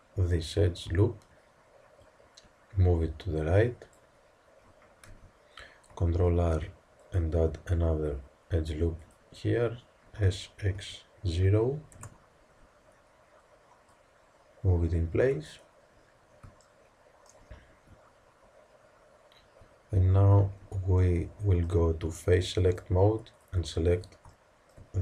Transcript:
this edge loop, move it to the right, Ctrl R and add another edge loop here, SX0, move it in place, and now we will go to face select mode and select